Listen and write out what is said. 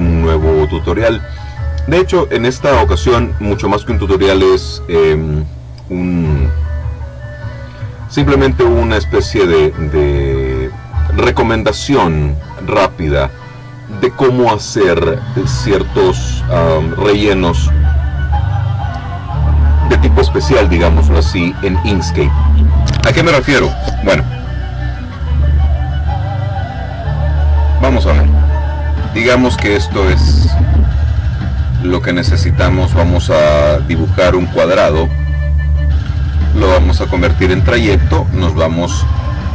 un nuevo tutorial. De hecho, en esta ocasión, mucho más que un tutorial, es simplemente una especie de recomendación rápida de cómo hacer ciertos rellenos de tipo especial, digámoslo así, en Inkscape. ¿A qué me refiero? Bueno, vamos a ver. Digamos que esto es lo que necesitamos. Vamos a dibujar un cuadrado, lo vamos a convertir en trayecto, nos vamos